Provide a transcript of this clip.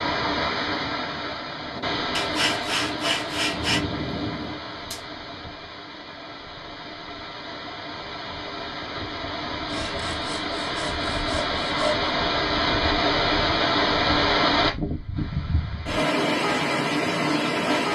(no speech)